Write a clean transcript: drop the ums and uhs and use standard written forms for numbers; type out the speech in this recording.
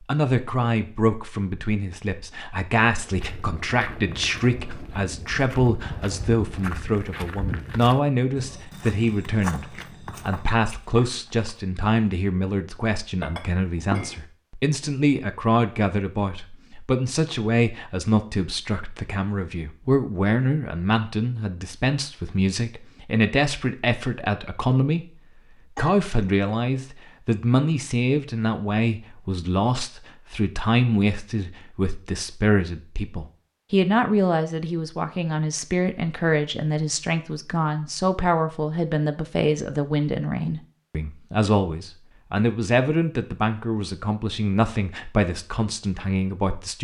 Another cry broke from between his lips, a ghastly, contracted shriek, as treble as though from the throat of a woman. Now I noticed that he returned, and passed close just in time to hear Millard's question and Kennedy's answer. Instantly a crowd gathered about, but in such a way as not to obstruct the camera view. Where Werner and Manton had dispensed with music in a desperate effort at economy, Kauf had realised that money saved in that way was lost through time wasted with dispirited people. He had not realized that he was walking on his spirit and courage, and that his strength was gone, so powerful had been the buffets of the wind and rain. As always, and it was evident that the banker was accomplishing nothing by this constant hanging about the